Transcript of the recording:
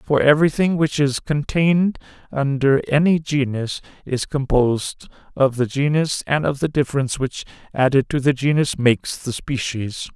For everything which is contained under any genus is composed of the genus and of the difference which added to the genus makes the species.